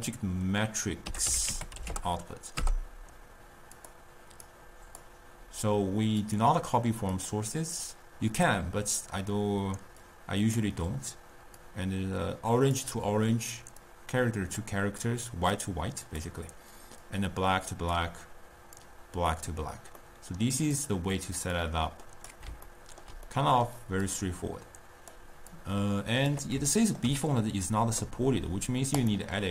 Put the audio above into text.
matrix output. So we do not copy from sources. You can, but I usually don't. And orange to orange, character to characters, white to white, basically, and then black to black, black to black. So this is the way to set it up. Kind of very straightforward. And it says bfont is not supported, which means you need to add